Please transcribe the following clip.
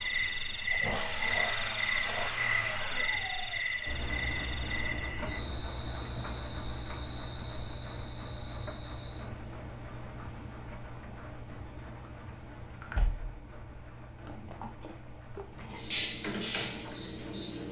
(no speech)